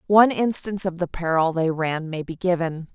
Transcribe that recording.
One instance of the peril they ran may be given.